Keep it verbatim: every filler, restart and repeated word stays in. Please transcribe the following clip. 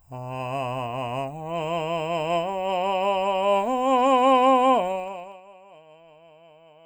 (no speech)